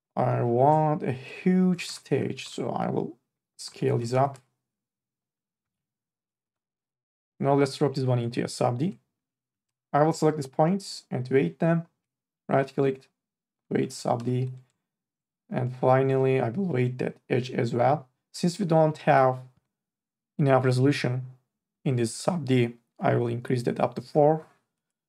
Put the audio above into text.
I want a huge stage, so I will scale this up. Now let's drop this one into a sub-D. I will select these points and weight them. Right-click, weight sub-D. And finally, I will weight that edge as well. Since we don't have enough resolution in this sub-D, I will increase that up to 4.